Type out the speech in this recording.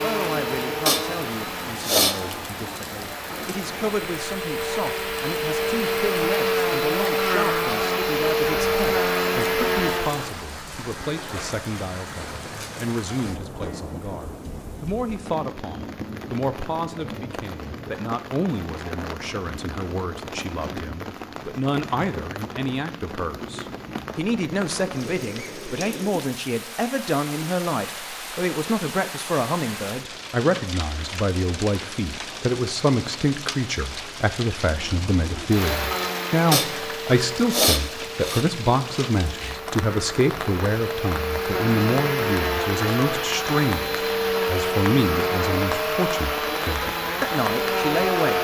Well, I really can't tell you, answered Emerald indifferently. It is covered with something soft, and it has 2 thin legs and a long sharp one sticking out of its head. As quickly as possible, he replaced the second dial cover and resumed his place on guard. The more he thought upon it, the more positive it became that not only was there no assurance in her words that she loved him, but none either in any act of hers. He needed no second bidding, but ate more than she had ever done in her life, though it was not a breakfast for a hummingbird. I recognized by the oblique feet that it was some extinct creature after the fashion of the Megatherium. Now, I still think that for this box of matches to have escaped the wear of time for immemorial years was a most strange, as for me it was a most fortunate thing. That night she lay awake,